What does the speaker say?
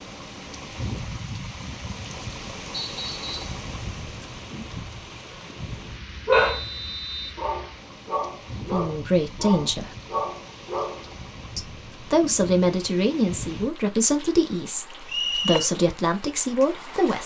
in great danger. Those of the Mediterranean seaboard represented the east, those of the Atlantic seaboard the west.